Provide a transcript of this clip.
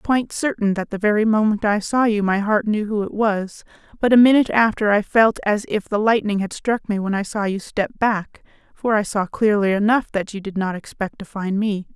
quite certain that the very moment I saw you my heart knew who it was, but a minute after I felt as if the lightning had struck me when I saw you step back, for I saw clearly enough that you did not expect to find me.